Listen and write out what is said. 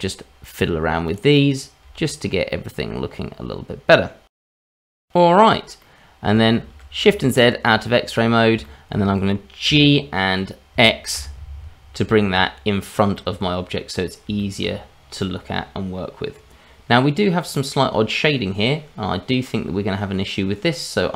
just fiddle around with these just to get everything looking a little bit better. All right, and then Shift and Z out of X-ray mode, and then I'm going to G and X to bring that in front of my object so it's easier to look at and work with. Now we do have some slight odd shading here, and I do think that we're going to have an issue with this, so